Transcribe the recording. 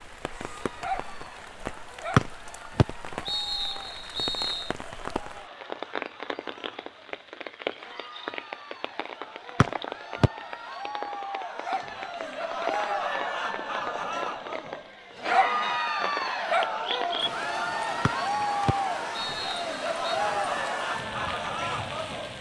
(no speech)